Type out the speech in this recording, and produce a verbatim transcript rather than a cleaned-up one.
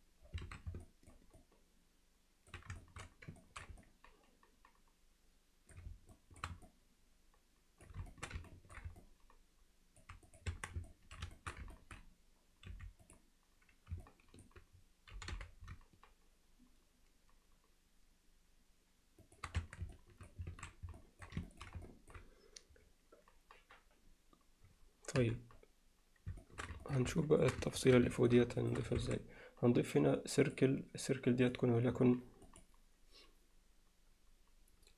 طيب هنشوف بقى التفصيلة اللي فوق ديت هنضيفها ازاي. هنضيف هنا سيركل، السيركل دي هتكون وليكن